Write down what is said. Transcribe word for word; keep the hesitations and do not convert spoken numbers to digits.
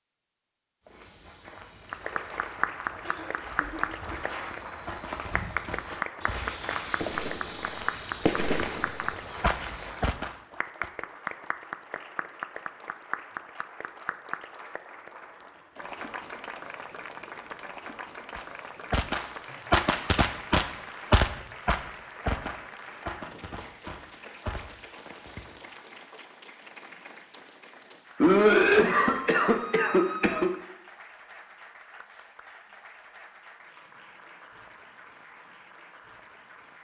(no speech)